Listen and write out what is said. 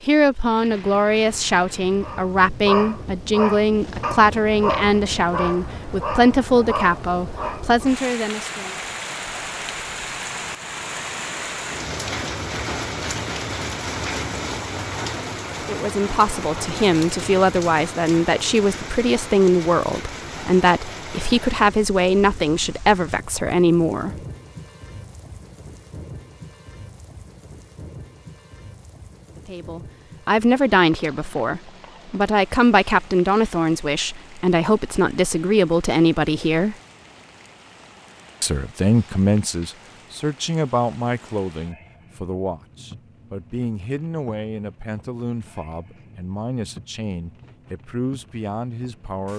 Hereupon a glorious shouting, a rapping, a jingling, a clattering, and a shouting, with plentiful da capo, pleasanter than a string. It was impossible to him to feel otherwise than that she was the prettiest thing in the world, and that, if he could have his way, nothing should ever vex her any more. Table. I've never dined here before, but I come by Captain Donnithorne's wish, and I hope it's not disagreeable to anybody here. Sir then commences searching about my clothing for the watch, but being hidden away in a pantaloon fob and minus a chain, it proves beyond his power